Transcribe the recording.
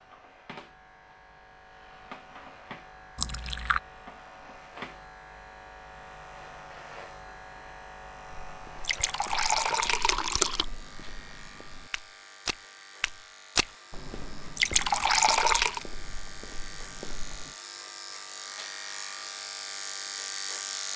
(no speech)